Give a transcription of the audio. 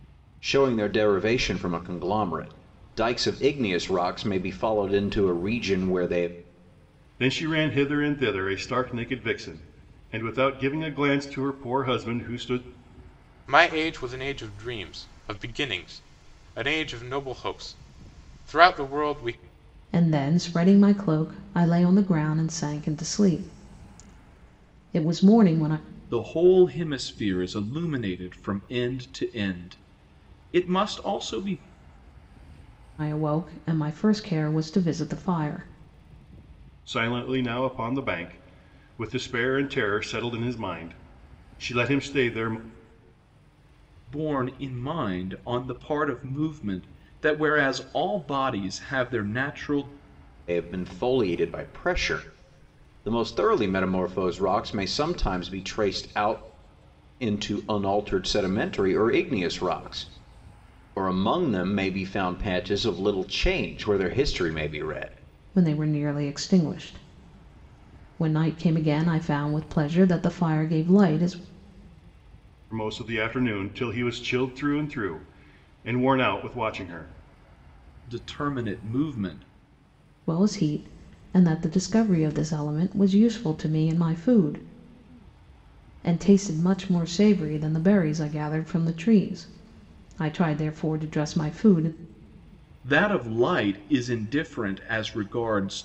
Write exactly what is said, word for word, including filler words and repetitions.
showing their derivation from a conglomerate. Dikes of igneous rocks may be followed into a region where they... Then she ran hither and thither, a stark naked vixen, and without giving a glance to her poor husband who stood... My age was an age of dreams, of beginnings, an age of noble hopes. Throughout the world we... And then, spreading my cloak, I lay on the ground and sank into sleep. It was morning when I... The whole hemisphere is illuminated from end to end. It must also be... I awoke, and my first care was to visit the fire. Silently now upon the bank, with despair and terror settled in his mind, she let him stay there. Borne in mind on the part of movement, that whereas all bodies have their natural... They have been foliated by pressure. The most thoroughly metamorphosed rocks may sometimes be traced out into unaltered sedimentary or igneous rocks, or among them may be found patches of little change where their history may be read. When they were nearly extinguished. When night came again, I found with pleasure that the fire gave light as... for most of the afternoon, till he was chilled through and through, and worn out with watching her. Determinate movement. Well as heat, and that the discovery of this element was useful to me in my food, and tasted much more savory than the berries I gathered from the trees. I tried therefore to dress my food. That of light is indifferent as regards